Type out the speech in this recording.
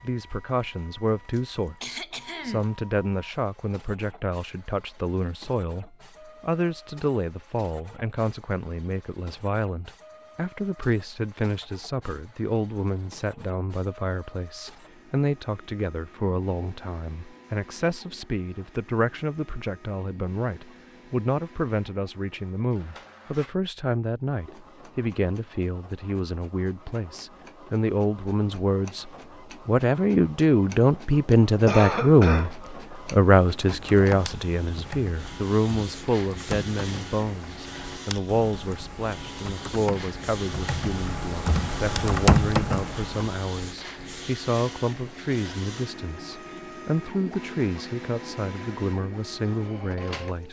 These precautions were of two sorts, some to deaden the shock when the projectile should touch the lunar soil, others to delay the fall, and consequently make it less violent. After the priest had finished his supper, the old woman sat down by the fireplace, and they talked together for a long time. An excess of speed, if the direction of the projectile had been right, would not have prevented us reaching the moon. For the first time that night, he began to feel that he was in a weird place, and the old woman's words, "Whatever you do, don't peep into the back room," aroused his curiosity and his fear. The room was full of dead men's bones, and the walls were splashed and the floor was covered with human blood. After wandering about for some hours, he saw a clump of trees in the distance, and through the trees he caught sight of the glimmer of a single ray of light.